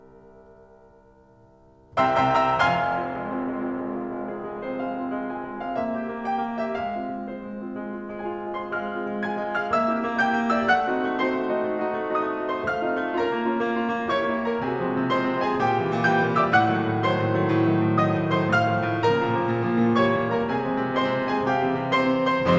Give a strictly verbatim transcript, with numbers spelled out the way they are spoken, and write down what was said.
(no speech)